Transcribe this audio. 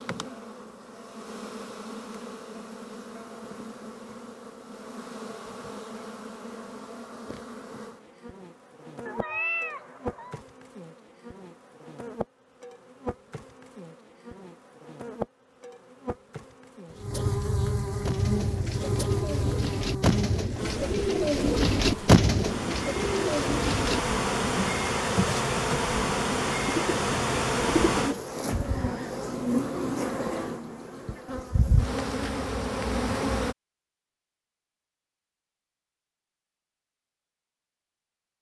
(no speech)